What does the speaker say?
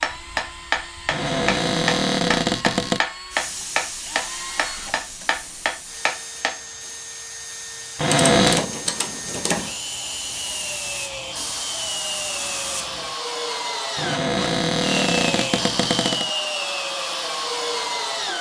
(no speech)